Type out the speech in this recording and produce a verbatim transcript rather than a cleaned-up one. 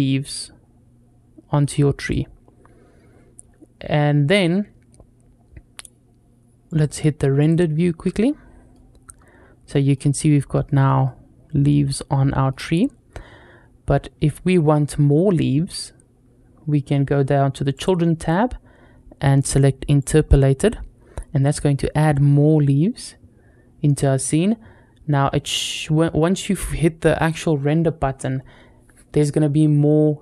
leaves onto your tree. And then let's hit the rendered view quickly. So you can see we've got now leaves on our tree. But if we want more leaves, we can go down to the Children tab and select Interpolated, and that's going to add more leaves into our scene. Now, it sh once you've hit the actual render button, there's going to be more